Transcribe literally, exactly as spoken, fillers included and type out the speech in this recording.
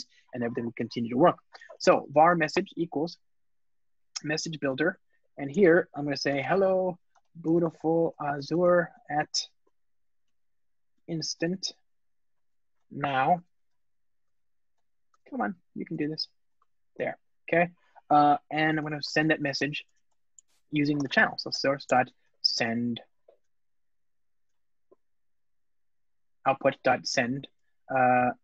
and everything will continue to work. So var message equals message builder. And here I'm going to say, hello, beautiful Azure at instant now. Come on, you can do this. There, okay? Uh, and I'm going to send that message using the channel. So source.send output.send uh,